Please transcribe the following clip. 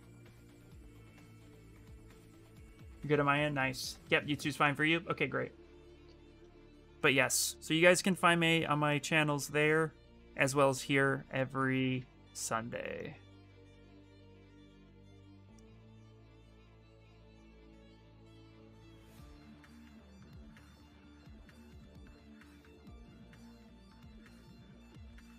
You good on my end? Nice. Yep, YouTube's fine for you? Okay, great. But yes, so you guys can find me on my channels there, as well as here every Sunday.